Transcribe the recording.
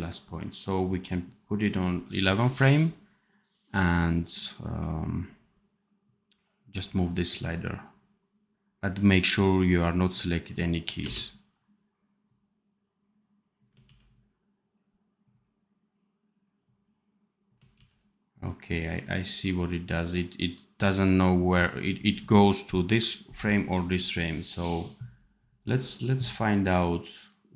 last point. So we can put it on 11 frame and just move this slider, but make sure you are not selected any keys. Okay, I see what it does. It doesn't know where it goes to this frame or this frame. So let's find out